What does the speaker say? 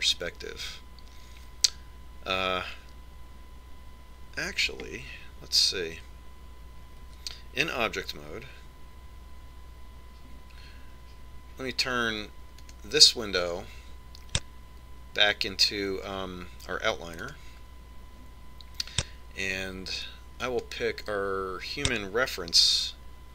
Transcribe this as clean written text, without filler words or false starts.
perspective. Actually, let's see. In object mode, let me turn this window back into our outliner, and I will pick our human reference